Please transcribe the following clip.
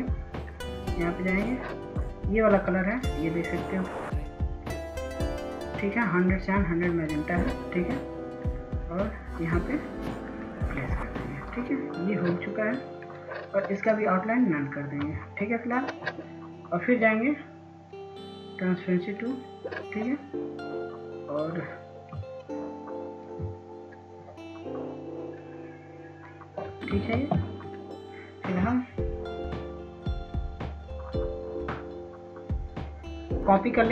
यहाँ पे जाएंगे, ये वाला कलर है, ये देख सकते हो, ठीक है। 100 cyan 100 मैजेंटा है, ठीक है। और यहाँ पे प्लेस कर देंगे, ठीक है। ये हो चुका है और इसका भी आउटलाइन नन कर देंगे, ठीक है फिलहाल। और फिर जाएंगे ट्रांसपेरेंसी टू, ठीक है। और ठीक है, फिर हम कॉपी कर